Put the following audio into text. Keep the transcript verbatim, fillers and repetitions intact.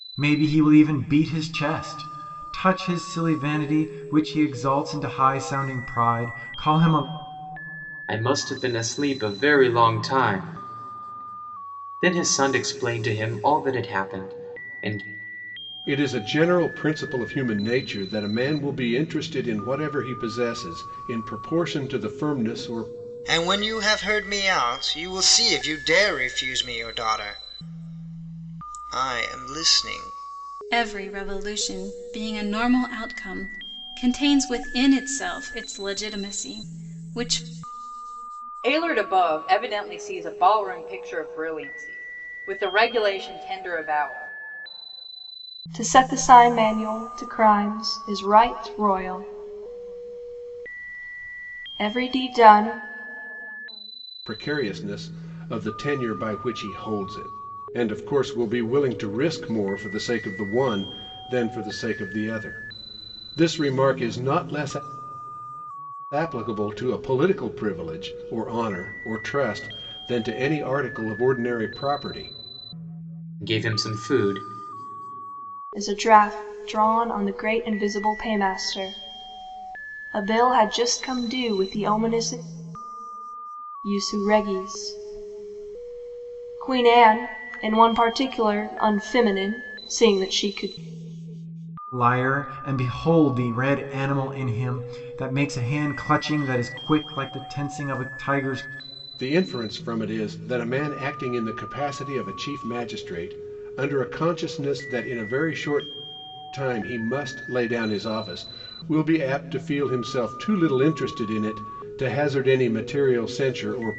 Maybe he will even beat his chest, touch his silly vanity, which he exalts into high-sounding pride, call him a... I must have been asleep a very long time. Then his son explained to him all that had happened, and... It is a general principle of human nature that a man will be interested in whatever he possesses in proportion to the firmness or... And when you have heard me out, you will see if you dare refuse me your daughter. I am listening. Every revolution, being a normal outcome, contains within itself its legitimacy, which... Eilert above evidently sees a ballroom picture of brilliancy, with the regulation tender avowal. To set the sign manual to crimes is right royal. Every deed done... precariousness of the tenure by which he holds it, and of course will be willing to risk more for the sake of the one than for the sake of the other. This remark is not less applicable to a political privilege or honor or trust than to any article of ordinary property. Gave him some food. Is a draft drawn on the great invisible paymaster. A bill had just come due with the ominous Jussu Regis. Queen Anne, in one particular, unfeminine, seeing that she could... Liar, and behold the red animal in him, that makes a hand clutching that is quick like the tensing of a tiger's... The inference from it is that a man acting in the capacity of a chief magistrate, under a consciousness that in a very short time he must lay down his office, will be apt to feel himself too little interested in it to hazard any material censure or